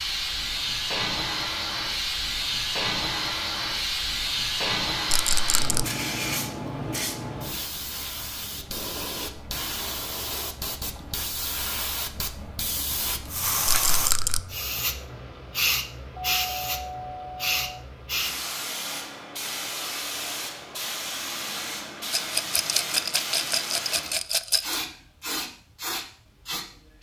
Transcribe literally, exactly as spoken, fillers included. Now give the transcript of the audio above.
(no speech)